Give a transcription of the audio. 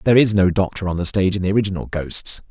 There is no Doctor on the stage in the original Ghosts.